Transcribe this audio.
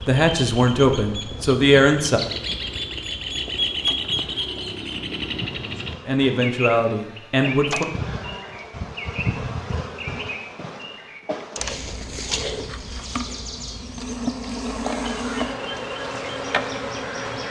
The hatches weren't open, so the air inside. And the eventuality, and would for...